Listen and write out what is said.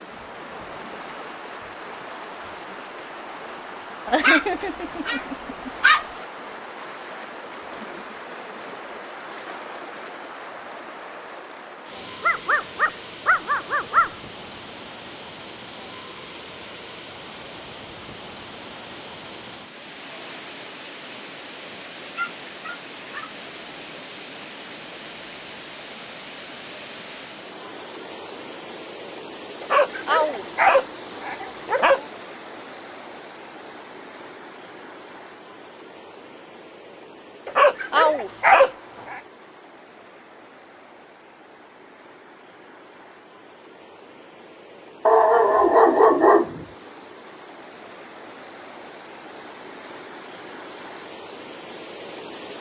Ow! Ow!